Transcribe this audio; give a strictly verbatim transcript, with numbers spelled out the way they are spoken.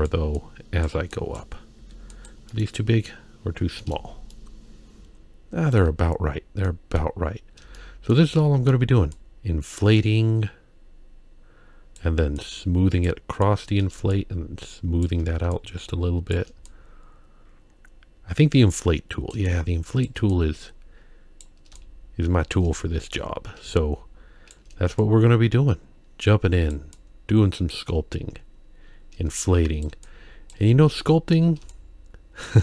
though as I go up. Are these too big or too small? Ah, they're about right. They're about right. So this is all I'm going to be doing. Inflating and then smoothing it across the inflate and smoothing that out just a little bit. I think the inflate tool. Yeah, the inflate tool is is my tool for this job. So that's what we're going to be doing. Jumping in, doing some sculpting, inflating. And you know, sculpting,